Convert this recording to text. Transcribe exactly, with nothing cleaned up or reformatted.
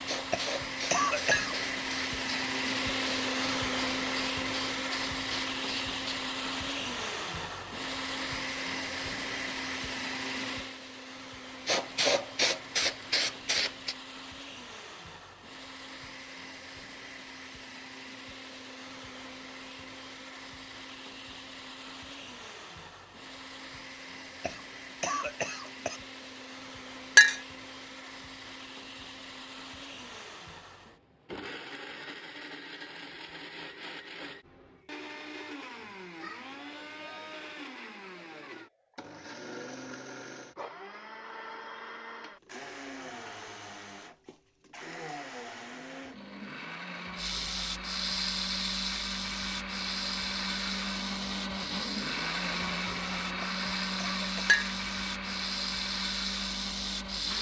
(no speech)